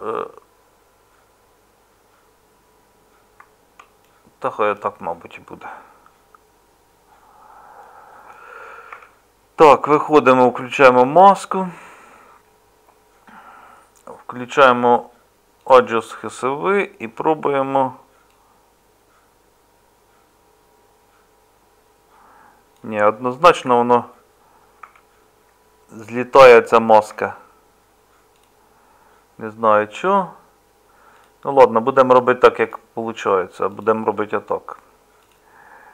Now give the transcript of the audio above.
Так, мабуть, і буде. Так, виходимо, включаємо маску. Включаємо Adjust HSV і пробуємо. Ні, однозначно воно злітає ця маска. Не знаю чого. Ну ладно, будемо робити так, як виходить. Будемо робити отак.